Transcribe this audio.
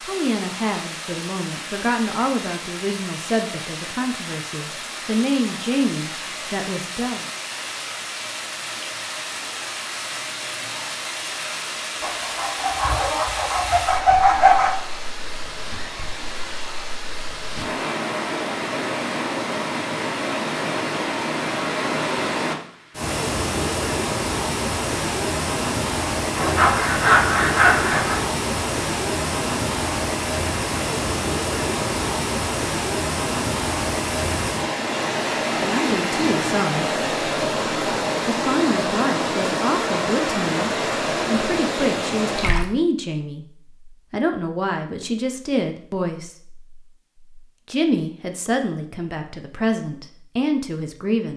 Pollyanna had, for the moment, forgotten all about the original subject of the controversy. The name Jamie, that was dull. She was calling me Jamie. I don't know why, but she just did. Voice. Jimmy had suddenly come back to the present and to his grievance.